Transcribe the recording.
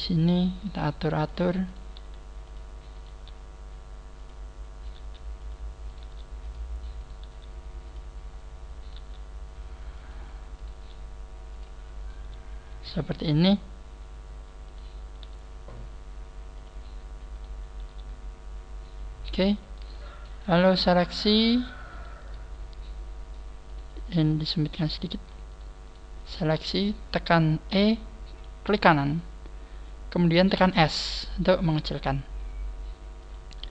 Sini kita atur-atur. Seperti ini. Oke. Lalu seleksi dan disempitkan sedikit. Seleksi, tekan E, klik kanan, kemudian tekan S untuk mengecilkan.